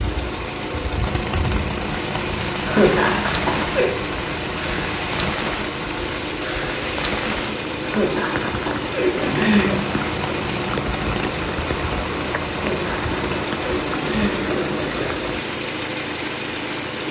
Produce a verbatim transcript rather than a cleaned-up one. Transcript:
(no speech)